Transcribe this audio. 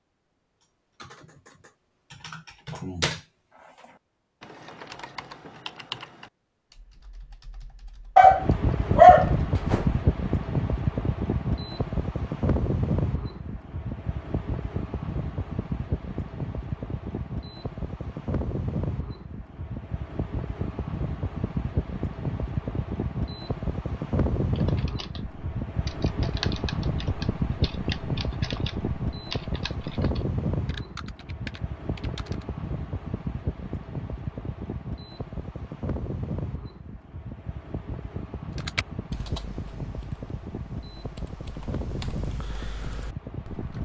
(no speech)